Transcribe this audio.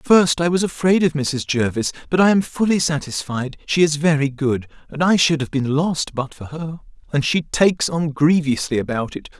First I was afraid of Mrs. Jervis, but I am fully satisfied. She is very good, and I should have been lost but for her. And she takes on grievously about it,